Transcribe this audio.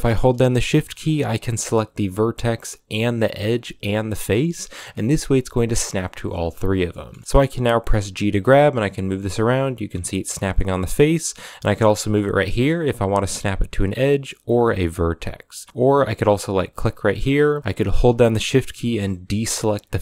If I hold down the shift key, I can select the vertex and the edge and the face, and this way it's going to snap to all three of them. So I can now press G to grab, and I can move this around. You can see it snapping on the face, and I can also move it right here if I want to snap it to an edge or a vertex. Or I could also click right here. I could hold down the shift key and deselect the